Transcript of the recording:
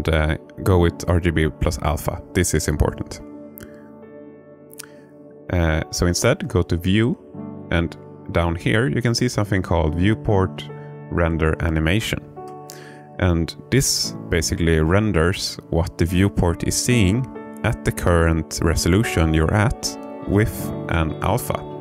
go with RGB plus alpha. This is important. So instead, go to View, and down here you can see something called Viewport Render Animation. And this basically renders what the viewport is seeing at the current resolution you're at with an alpha.